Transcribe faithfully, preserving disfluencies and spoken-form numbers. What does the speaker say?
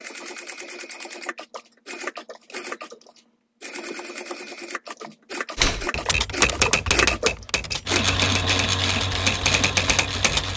(no speech)